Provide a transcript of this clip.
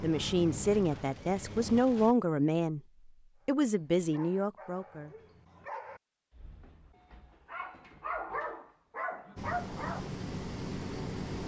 The machine sitting at that desk was no longer a man. It was a busy New York broker.